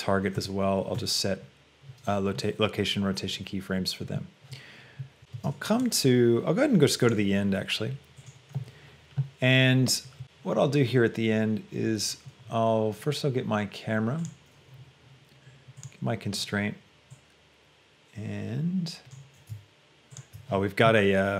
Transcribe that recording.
target as well. I'll just set location rotation keyframes for them. I'll go ahead and just go to the end actually. And what I'll do here at the end is I'll get my camera, get my constraint, and we've got a